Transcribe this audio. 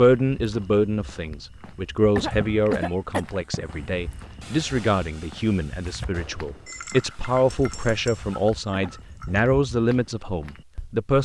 Burden is the burden of things, which grows heavier and more complex every day, disregarding the human and the spiritual. Its powerful pressure from all sides narrows the limits of home. The person